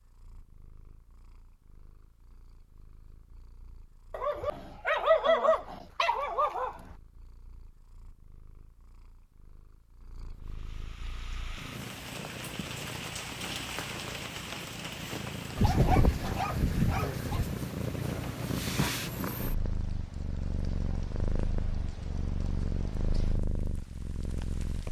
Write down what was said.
(no speech)